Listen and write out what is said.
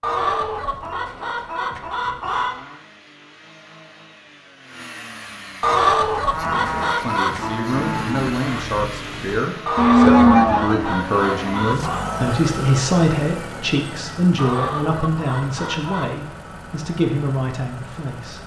No land sharks appear, sitting in the group encouragingly. Notice that his side head, cheeks and jaw are up and down in such a way as to give him a right angled face.